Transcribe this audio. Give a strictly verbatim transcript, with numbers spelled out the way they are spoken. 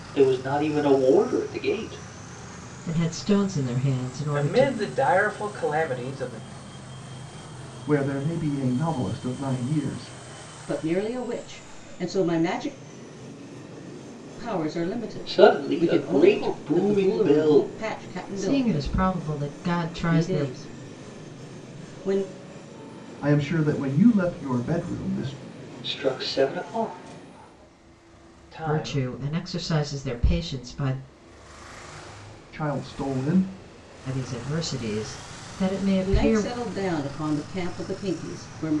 There was not even a warder at the gate. And had stones in their hands in order Amid to... the direful calamities of the... Where there may be a novelist of nine years. But merely a witch. And so my magic powers are limited. Suddenly, a great booming bell. Patch, Seeing it is probable that God tries them. When... I am sure that when you left your bedroom, this... struck seven o'clock. Virtue, and exercises their patience by... child stolen. By these adversities, that it may appear... Night settled down upon the camp of the Pinkies, where